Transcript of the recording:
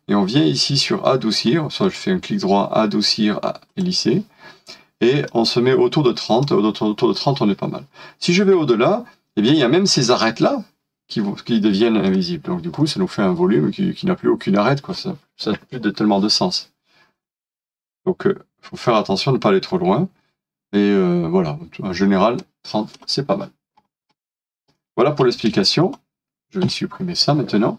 Et on vient ici sur adoucir, soit je fais un clic droit, adoucir, et lisser. Et on se met autour de 30, autour de 30 on est pas mal. Si je vais au-delà, eh bien il y a même ces arêtes-là qui deviennent invisibles. Donc du coup ça nous fait un volume qui n'a plus aucune arête, quoi. Ça n'a plus tellement de sens. Donc il faut faire attention de ne pas aller trop loin. Et voilà, en général, 30 c'est pas mal. Voilà pour l'explication. Je vais supprimer ça maintenant.